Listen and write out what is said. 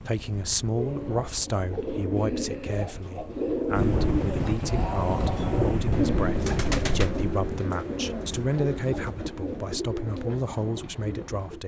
Taking a small, rough stone, he wipes it carefully, and, with a beating heart and holding his breath, gently rubbed the match, to render the cave habitable by stopping up all the holes which made it draughty.